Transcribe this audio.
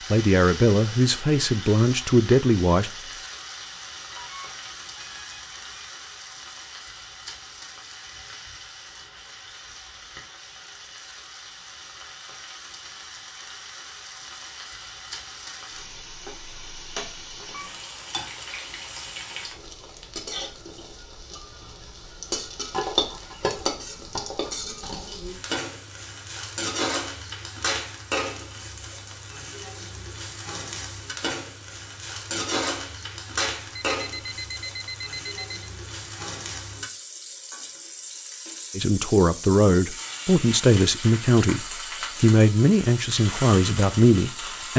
Lady Arabella, whose face had blanched to a deadly white, and tore up the road. Morton stayed us in the county. He made many anxious inquiries about Mimi,